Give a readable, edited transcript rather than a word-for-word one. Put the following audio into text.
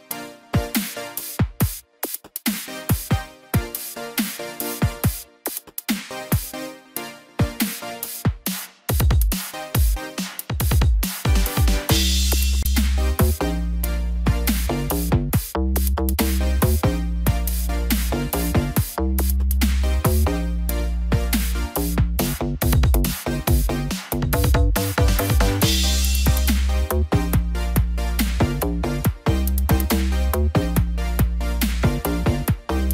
(no speech)